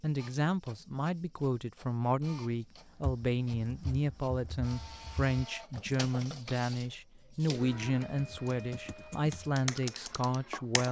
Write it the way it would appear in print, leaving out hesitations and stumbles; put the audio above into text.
and examples might be quoted from modern Greek, Albanian, Neapolitan, French, German, Danish, Norwegian and Swedish, Icelandic, Scotch, Welsh,